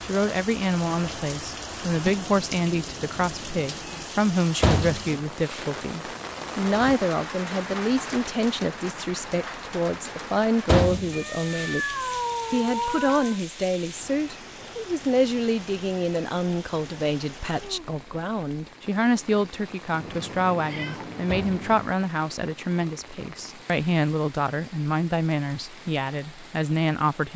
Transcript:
She rode every animal on the place, from the big horse Andy to the cross pig, from whom she was rescued with difficulty. Neither of them had the least intention of disrespect towards the fine girl who was on their lips. He had put on his daily suit and was leisurely digging in an uncultivated patch of ground. She harnessed the old turkey cock to a straw wagon, and made him trot round the house at a tremendous pace. "Right hand, little daughter, and mind thy manners," he added, as Nan offered